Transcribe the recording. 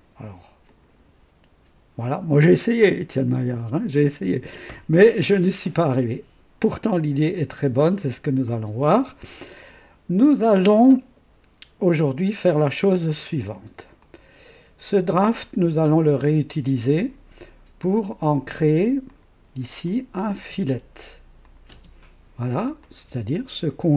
Alors, voilà, moi j'ai essayé, Étienne Maillard, hein, j'ai essayé, mais je n'y suis pas arrivé. Pourtant, l'idée est très bonne, c'est ce que nous allons voir. Nous allons aujourd'hui faire la chose suivante. Ce draft, nous allons le réutiliser pour en créer ici un filet. Voilà, c'est-à-dire ce qu'on